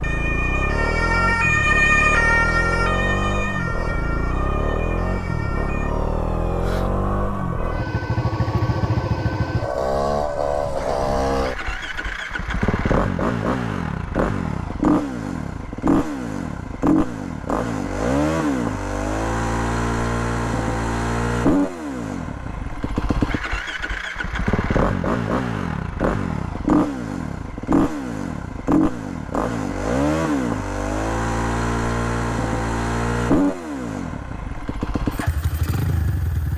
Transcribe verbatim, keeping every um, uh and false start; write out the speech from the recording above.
(no speech)